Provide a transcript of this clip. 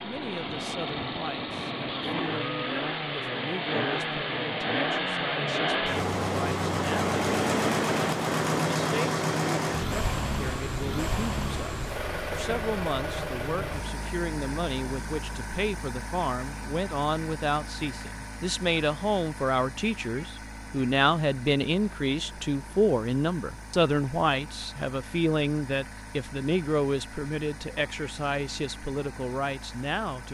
Many of the Southern whites have a feeling that if the Negro was permitted to exercise his political rights now, the state's Reconstruction period will recoup itself. For several months, the work of securing the money with which to pay for the farm went on without ceasing. This made a home for our teachers, who now had been increased to 4 in number. Southern whites have a feeling that if the Negro is permitted to exercise his political rights now to